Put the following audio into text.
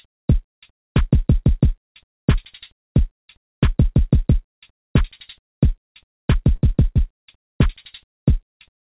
(no speech)